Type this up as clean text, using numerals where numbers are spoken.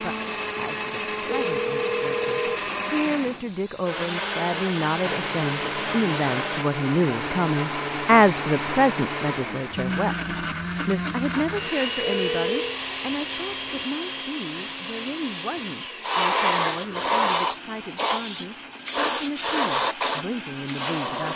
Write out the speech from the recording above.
Here Mr. Dick Overend sadly nodded assent in advance to what he knew was coming. As for the present legislature, well, I had never cared for anybody, and I thought it might be there really wasn't anything more than a kind of excited fondness for Miss Penny, blinking in the blue tobacco